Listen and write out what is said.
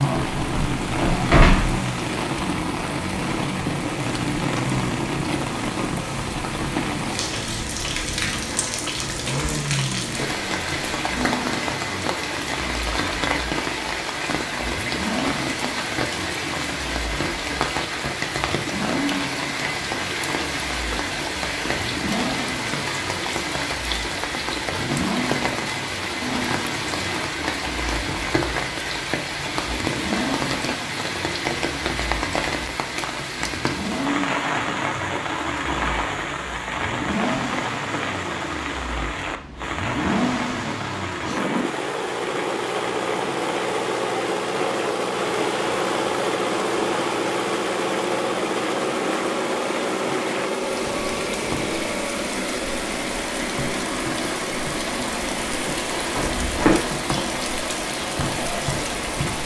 (no speech)